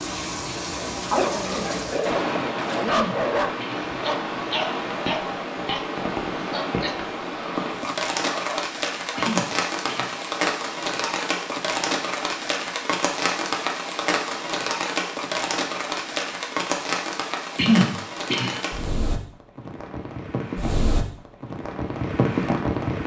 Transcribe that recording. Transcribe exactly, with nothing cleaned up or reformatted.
(no speech)